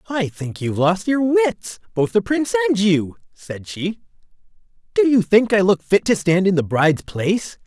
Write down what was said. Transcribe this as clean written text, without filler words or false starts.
"I think you've lost your wits, both the prince and you," said she. "Do you think I look fit to stand in the bride's place?